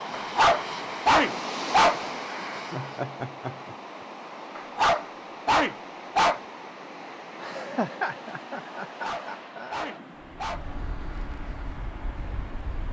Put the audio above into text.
(no speech)